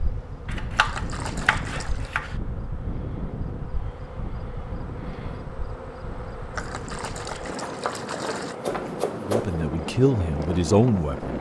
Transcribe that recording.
Weapon that would kill him, but his own weapon.